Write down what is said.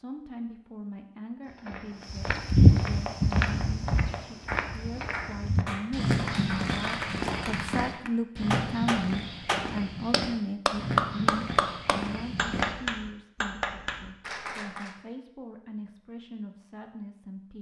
Sometime before my anger and hatred but sat looking calmly and alternately at me and her face bore an expression of sadness and pity.